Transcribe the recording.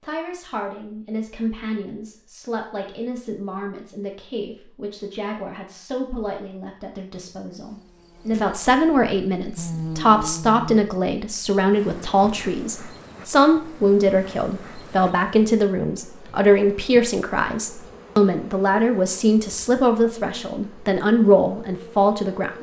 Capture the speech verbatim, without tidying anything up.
Cyrus Harding and his companions slept like innocent marmots in the cave which the jaguar had so politely left at their disposal. In about seven or eight minutes, Top stopped in a glade surrounded with tall trees. Some, wounded or killed, fell back into the rooms, uttering piercing cries. In a moment, the latter was seen to slip over the threshold, then unroll and fall to the ground.